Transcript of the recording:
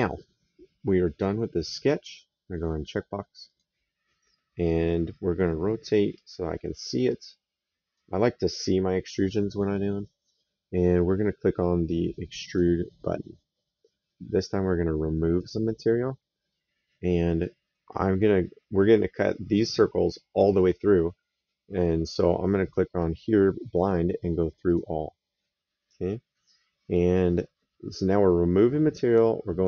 Now, we are done with this sketch. I'm going to go in checkbox. And we're going to rotate so I can see it. I like to see my extrusions when I do them. And we're going to click on the extrude button. This time we're going to remove some material. And we're going to cut these circles all the way through. And so I'm going to click on here, blind, and go through all. Okay. And so now we're removing material. We're going